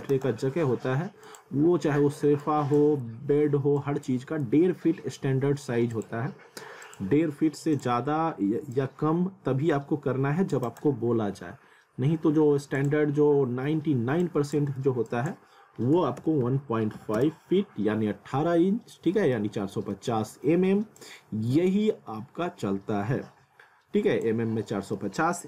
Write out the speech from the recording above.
का जगह होता है वो, चाहे वो सोफा हो, बेड हो, हर चीज़ का 1.5 फीट स्टैंडर्ड साइज होता है। 1.5 फीट से ज़्यादा या कम तभी आपको करना है जब आपको बोला जाए, नहीं तो जो स्टैंडर्ड जो 99% जो होता है वो आपको 1.5 फीट यानी 18 इंच, ठीक है, यानी 450 mm, यही आपका चलता है, ठीक है। mm में 450,